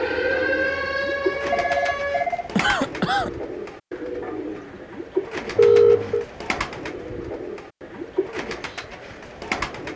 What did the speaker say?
(no speech)